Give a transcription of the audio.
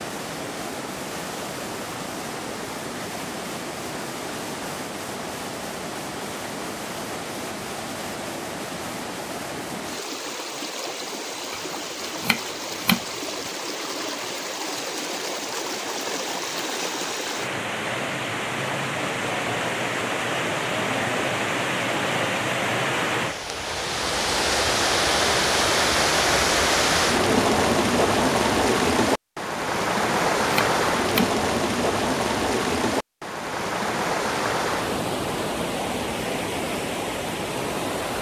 (no speech)